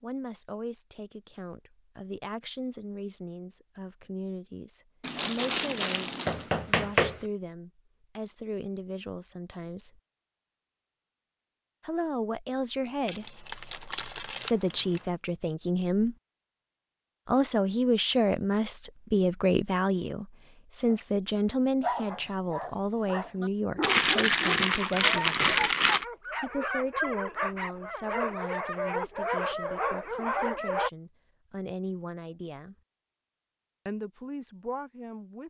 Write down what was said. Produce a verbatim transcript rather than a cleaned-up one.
one must always take account of the actions and reasonings of communities. Emotional waves rush through them, as through individuals sometimes. "Hello, what ails your head?" said the chief after thanking him. Also, he was sure it must be of great value, since the gentleman had traveled all the way from New York to place him in possession of it. He preferred to work along several lines of investigation before concentration on any one idea. And the police brought him with